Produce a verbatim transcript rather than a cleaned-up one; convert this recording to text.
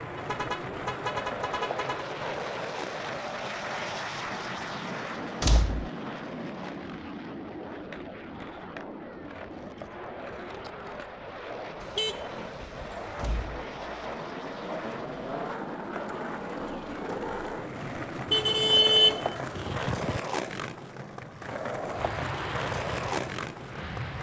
(no speech)